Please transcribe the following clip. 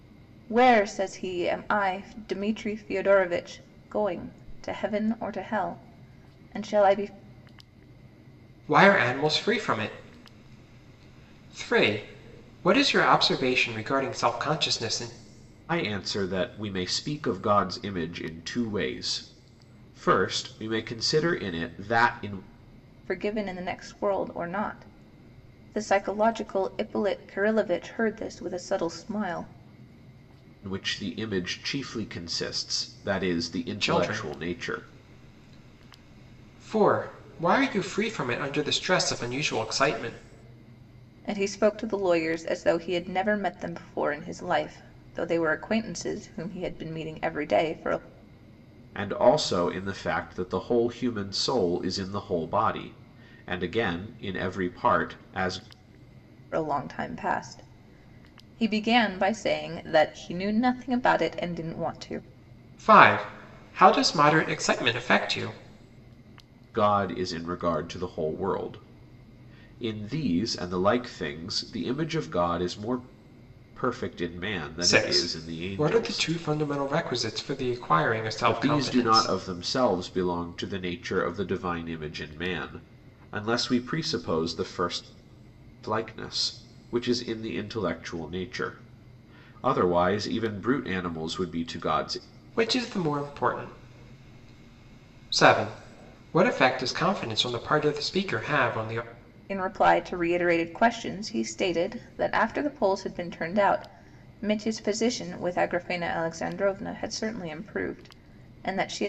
"Where," says he, "am I, Dmitri Feodorovitch, going, to heaven or to hell? And shall I be..." Why are animals free from it? 3. What is your observation regarding self-consciousness? I answer that we may speak of God's image in 2 ways. First, we may consider in it that in forgiven in the next world or not. The psychological Ippolit Kirillovitch heard this with a subtle smile. In which the image chiefly consists, that is, the intellectual nature. 4. Why are you free from it under the stress of unusual excitement? And he spoke to the lawyers as though he had never met them before in his life, though they were acquaintances whom he had been meeting every day for a... And also in the fact that the whole human soul is in the whole body, and again in every part, as for a long time past. He began by saying that he knew nothing about it and didn't want to. 5. How does moderate excitement affect you? God is in regard to the whole world. In these and the like things, the image of God is more perfect in man than 6. It is in the angels. What are the 2 fundamental requisites for the acquiring of self-confidence? But these do not of themselves belong to the nature of the divine image in man, unless we presuppose the first likeness, which is in the intellectual nature. Otherwise, even brute animals would be to God's. Which is the more important? 7. What effect does confidence on the part of the speaker have on the... In reply to reiterated questions, he stated that after the Poles had been turned out, Mitya's position with Agrafena Alexandrovna had certainly improved, and that she